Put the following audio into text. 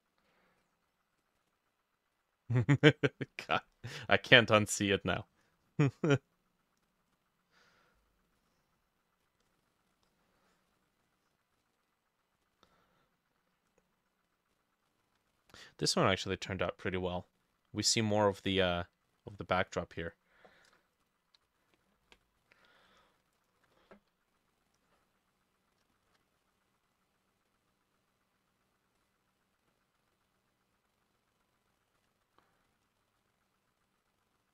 God, I can't unsee it now. This one actually turned out pretty well. We see more of the backdrop here.